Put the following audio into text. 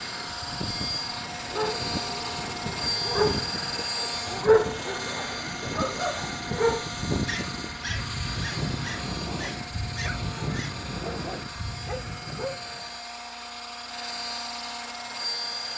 (no speech)